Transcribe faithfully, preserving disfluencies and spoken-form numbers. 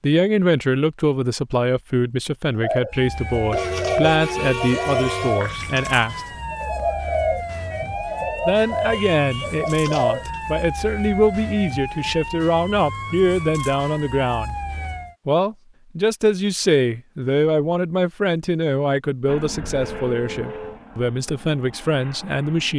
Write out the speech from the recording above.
The young inventor looked over the supply of food Mister Fenwick had placed aboard, glanced at the other stores, and asked, "Then again, it may not, but it certainly will be easier to shift it around up here than down on the ground." "Well, just as you say, though I wanted my friend to know I could build a successful airship," were Mister Fenwick's friends and the machine